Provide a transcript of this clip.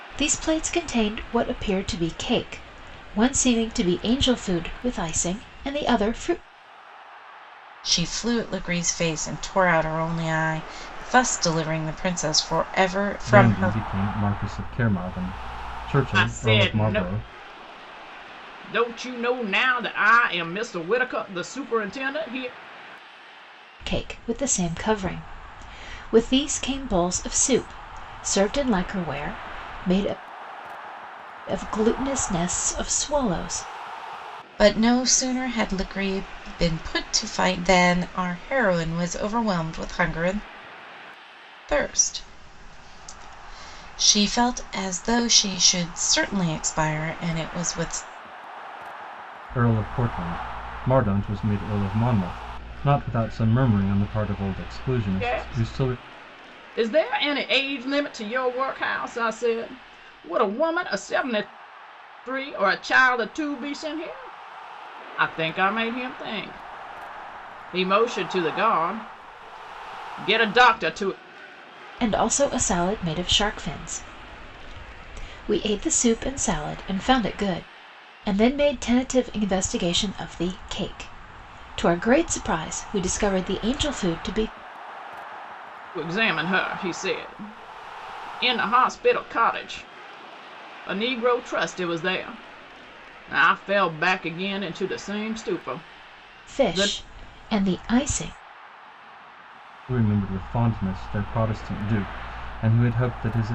These plates contained what appeared to be cake, one seeming to be angel food with icing, and the other fruit. She flew at Legree's face and tore out her only eye, thus delivering the princess forever from her. Became Marquis of Caermarthen, Churchill, Earl of Marlborough. Don't you know now that I am Mr. Whitaker, the superintendent here? Cake with the same covering. With these came bowls of soup, served in lacquerware, made of glutinous nests of swallows. But no sooner had Legree been put to fight than our heroine was overwhelmed with hunger and thirst. She felt as though she should certainly expire, and it was with Earl of Portland. Mordaunt was made Earl of Monmouth, not without some murmuring on the part of old exclusionists who still... Is there any age limit to your workhouse? I said. Would a woman of 73 or a child of 2 be sent here? I think I made him think. He motioned to the guard. Get a doctor to... And also a salad made of shark fins. We ate the soup and salad and found it good, and then made tentative investigation of the cake. To our great surprise, we discovered the angel food to be... Examine her, he said. In the hospital cottage. A Negro trustee was there. I fell back again into the same stupor. Fish, and the icing. Who remembered with fondness their Protestant Duke, and who had hoped that his